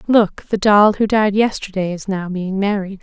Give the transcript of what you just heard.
Look, the doll who died yesterday is now being married.